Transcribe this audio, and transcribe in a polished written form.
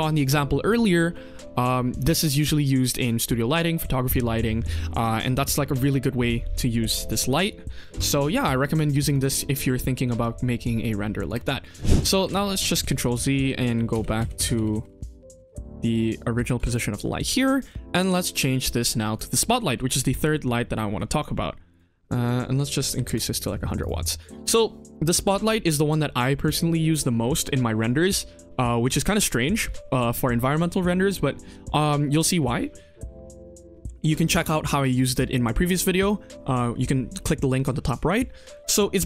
On the example earlier, this is usually used in studio lighting, photography lighting, and that's like a really good way to use this light. So yeah, I recommend using this if you're thinking about making a render like that. So now let's just Control Z and go back to the original position of the light here, and let's change this now to the spotlight, which is the third light that I want to talk about. And let's just increase this to like 100 watts. So the spotlight is the one that I personally use the most in my renders, which is kind of strange for environmental renders, but you'll see why. You can check out how I used it in my previous video. You can click the link on the top right. So it's